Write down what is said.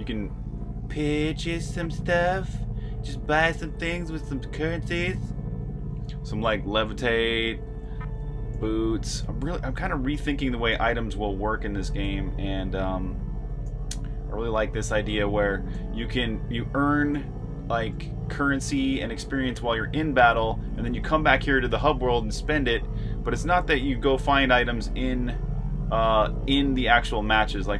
You can purchase some stuff. Just buy some things with some currencies. Some like levitate, boots. I'm kind of rethinking the way items will work in this game, and I really like this idea where you earn like currency and experience while you're in battle, and then you come back here to the hub world and spend it. But it's not that you go find items in the actual matches. Like